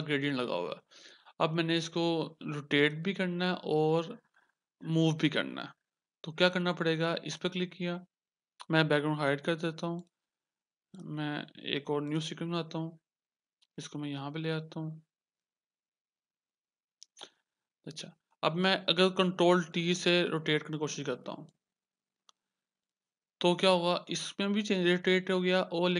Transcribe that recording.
Gradient लगा हुआ है। अब मैंने इसको रोटेट भी करना है और मूव भी करना है, तो क्या करना पड़ेगा, इस पर क्लिक किया, मैं बैकग्राउंड हाइड कर देता हूँ, मैं एक और न्यू सीक्वेंस बनाता हूँ, इसको मैं यहाँ पे ले आता हूँ। अच्छा, अब मैं अगर कंट्रोल टी से रोटेट करने की कोशिश करता हूँ तो क्या होगा, इसमें भी चेंज रोटेट हो गया और